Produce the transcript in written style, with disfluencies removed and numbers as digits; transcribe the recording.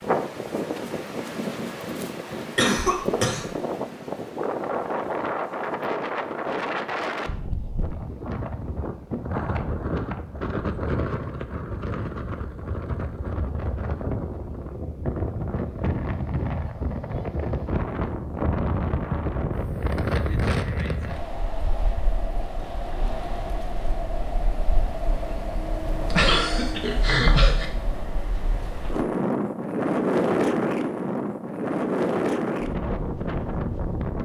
(no speech)